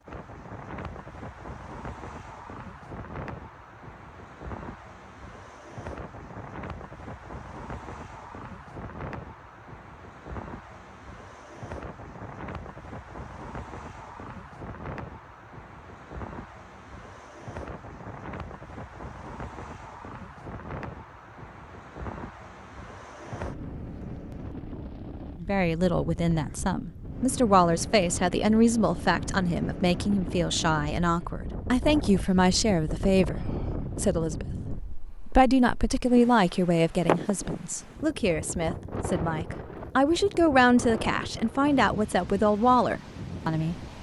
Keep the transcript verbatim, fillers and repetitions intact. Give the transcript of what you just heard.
Very little within that sum. Mister Waller's face had the unreasonable effect on him of making him feel shy and awkward. "I thank you for my share of the favor," said Elizabeth, "but I do not particularly like your way of getting husbands." "Look here, Smith," said Mike. "I wish you'd go round to the cache and find out what's up with old Waller." Economy.